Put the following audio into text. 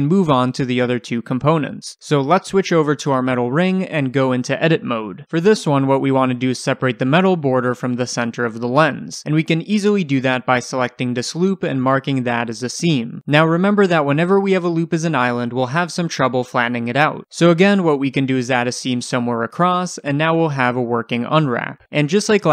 move on to the other two components. So let's switch over to our metal ring and go into edit mode. For this one, what we want to do is separate the metal border from the center of the lens, and we can easily do that by selecting this loop and marking that as a seam. Now remember that whenever we have a loop as an island, we'll have some trouble flattening it out. So again, what we can do is add a seam somewhere across, and now we'll have a working unwrap. And just like